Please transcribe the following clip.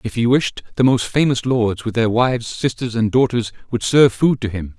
If he wished, the most famous lords with their wives, sisters and daughters would serve food to him.